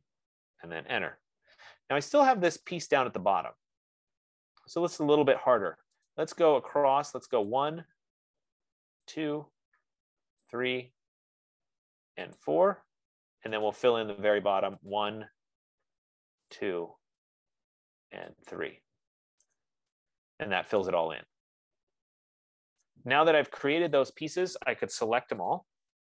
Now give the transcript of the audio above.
and then enter. Now I still have this piece down at the bottom. So let's a little bit harder. Let's go across. Let's go 1, 2, 3, and 4. And then we'll fill in the very bottom 1, 2, and 3. And that fills it all in. Now that I've created those pieces, I could select them all.